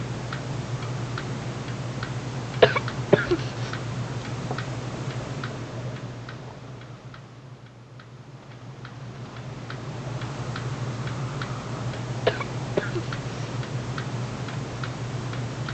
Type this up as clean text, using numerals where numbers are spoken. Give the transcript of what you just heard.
(no speech)